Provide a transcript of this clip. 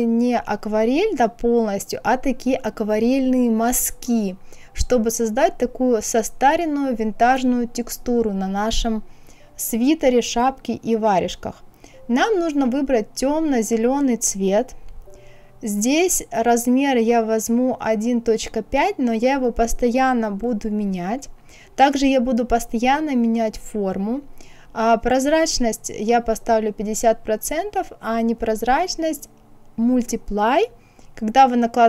Не акварель, да, полностью, а такие акварельные мазки, чтобы создать такую состаренную винтажную текстуру на нашем свитере, шапке и варежках. Нам нужно выбрать темно-зеленый цвет. Здесь размер я возьму 1.5, но я его постоянно буду менять. Также я буду постоянно менять форму. Прозрачность я поставлю 50%, а непрозрачность Multiply. Когда вы накладываете